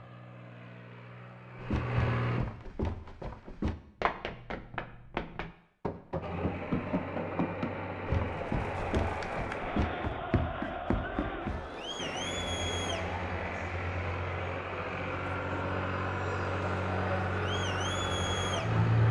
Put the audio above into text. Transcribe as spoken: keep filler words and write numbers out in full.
(no speech)